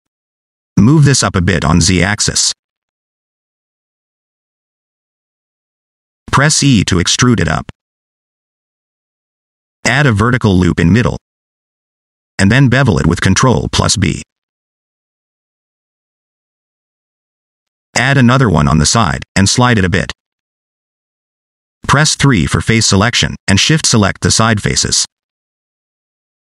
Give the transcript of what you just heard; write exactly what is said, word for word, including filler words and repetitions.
Move this up a bit on Z-axis. Press E to extrude it up. Add a vertical loop in middle, and then bevel it with Control plus B. Add another one on the side, and slide it a bit. Press three for face selection, and shift select the side faces.